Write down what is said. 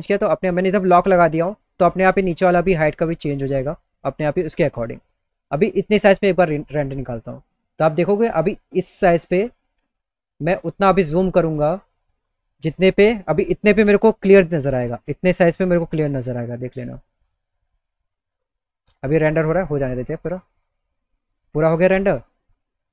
ठीक है। तो अपने मैंने इधर लॉक लगा दिया हूँ, तो अपने आप ही नीचे वाला भी हाइट का भी चेंज हो जाएगा अपने आप ही उसके अकॉर्डिंग। अभी इतने साइज़ पे एक बार रेंडर निकालता हूँ, तो आप देखोगे अभी इस साइज़ पे मैं उतना अभी जूम करूँगा जितने पे अभी इतने पे मेरे को क्लियर नज़र आएगा, इतने साइज़ पे मेरे को क्लियर नज़र आएगा, देख लेना। अभी रेंडर हो रहा है, हो जाने देते हैं, पूरा हो गया रेंडर।